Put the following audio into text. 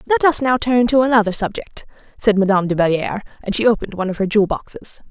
"Let us now turn to another subject," said Madame de Belliere, and she opened one of her jewel boxes.